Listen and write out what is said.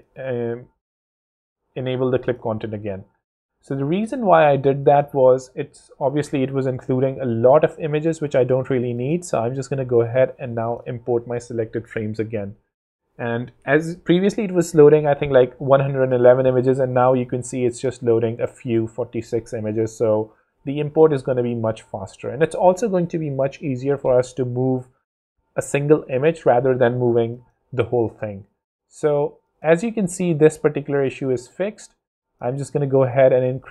enable the clip content again. So the reason why I did that was it was including a lot of images which I don't really need. So I'm just going to go ahead and now import my selected frames again. And as previously it was loading, I think like 111 images, and now you can see it's just loading a few 46 images. So the import is going to be much faster, and it's also going to be much easier for us to move a single image rather than moving the whole thing. So as you can see, this particular issue is fixed. I'm just going to go ahead and